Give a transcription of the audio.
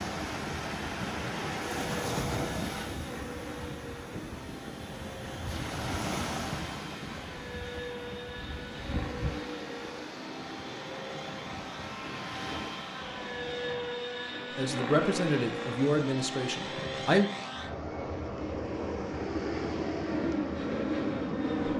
As the representative of your administration, I